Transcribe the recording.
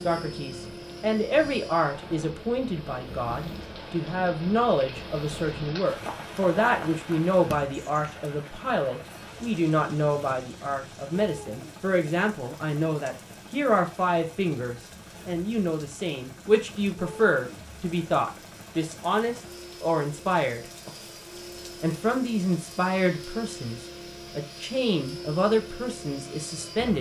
Socrates, and every art is appointed by God to have knowledge of a certain work. For that which we know by the art of the pilot, we do not know by the art of medicine. For example, I know that here are 5 fingers, and you know the same. Which do you prefer to be thought, dishonest or inspired? And from these inspired persons, a chain of other persons is suspended